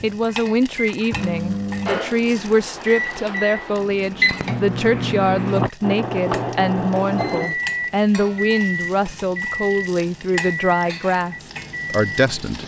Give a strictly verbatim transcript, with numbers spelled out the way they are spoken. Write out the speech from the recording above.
It was a wintry evening. The trees were stripped of their foliage, the churchyard looked naked and mournful, and the wind rustled coldly through the dry grass. Are destined